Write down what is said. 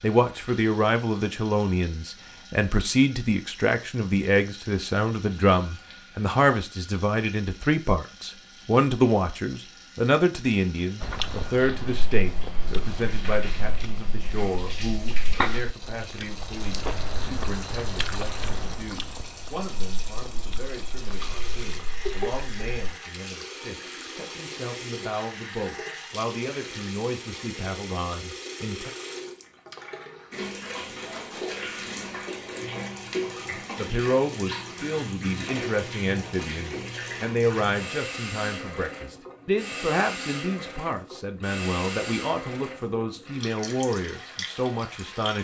They watch for the arrival of the chelonians, and proceed to the extraction of the eggs to the sound of the drum, and the harvest is divided into 3 parts, one to the watchers, another to the Indians, a third to the state, represented by the captains of the shore, who, in their capacity of police, superintend the collection of the dues. One of them, armed with a very primitive harpoon, a long nail at the end of a stick, kept himself in the bow of the boat, while the other 2 noiselessly paddled on, The pirogue was filled with these interesting amphibians, and they arrived just in time for breakfast. "It is perhaps in these parts," said Manuel, "that we ought to look for those female warriors who so much astonish